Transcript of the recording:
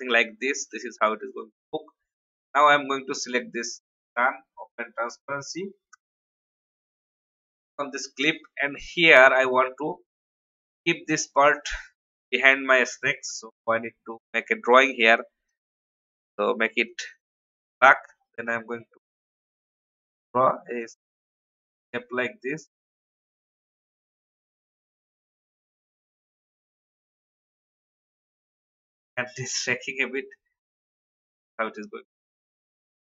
something like this. This is how it is going to look. Now I am going to select this done, open transparency on this clip, and here I want to keep this part behind my snakes. So I need to make a drawing here. So make it black. Then I am going to draw a step like this. And this shaking a bit. How it is going.